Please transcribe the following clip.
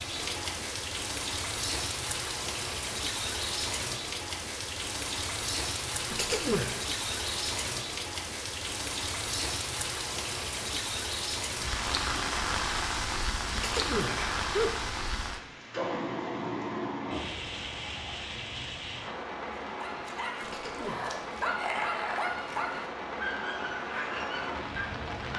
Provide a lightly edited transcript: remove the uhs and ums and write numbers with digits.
(no speech)